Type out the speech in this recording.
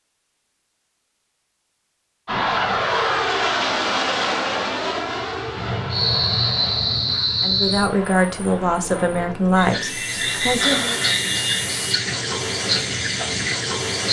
And without regard to the loss of American lives. President